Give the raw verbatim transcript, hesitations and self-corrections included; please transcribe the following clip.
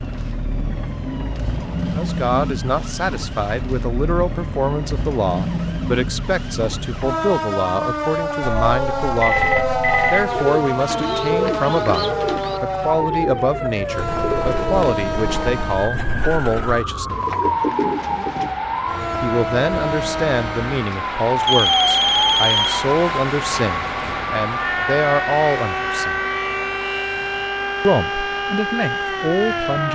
Because God is not satisfied with a literal performance of the law, but expects us to fulfill the law according to the mind of the lawgiver. Therefore we must obtain from above a quality above nature, a quality which they call formal righteousness. He will then understand the meaning of Paul's words, I am sold under sin, and they are all under sin. From, and at length all plunge